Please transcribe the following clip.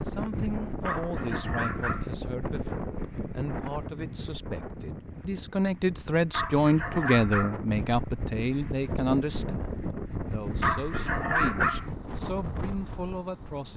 Something of all this Rycroft has heard before, and part of it suspected. Disconnected threads joined together make up a tale they can understand, though so strange, so brimful of atrocity.